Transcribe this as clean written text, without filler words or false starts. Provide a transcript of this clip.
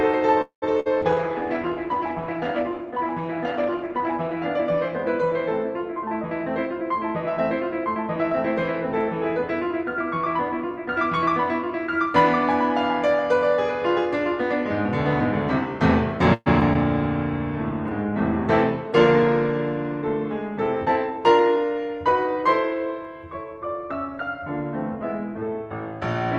(no speech)